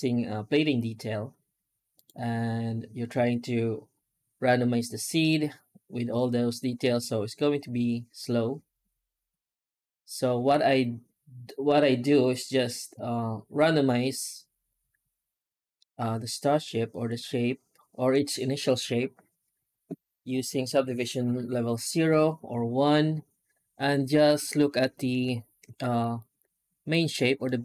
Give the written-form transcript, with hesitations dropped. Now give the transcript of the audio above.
plating detail, and you're trying to randomize the seed with all those details, so it's going to be slow. So what I do is just randomize the star shape or the shape or its initial shape using subdivision level 0 or 1, and just look at the main shape or the